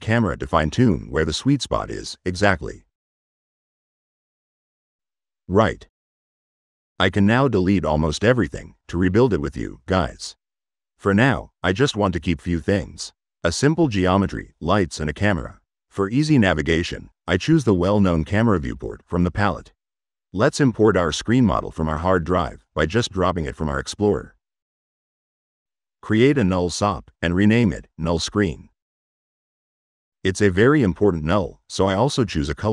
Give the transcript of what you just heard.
camera to fine-tune where the sweet spot is exactly. Right. I can now delete almost everything to rebuild it with you guys. For now, I just want to keep few things. A simple geometry, lights and a camera. For easy navigation, I choose the well-known camera viewport from the palette. Let's import our screen model from our hard drive by just dropping it from our Explorer. Create a null SOP and rename it Null Screen. It's a very important null, so I also choose a color